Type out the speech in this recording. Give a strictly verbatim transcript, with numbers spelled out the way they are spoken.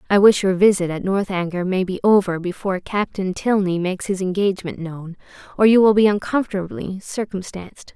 I wish your visit at Northanger may be over before Captain Tilney makes his engagement known, or you will be uncomfortably circumstanced.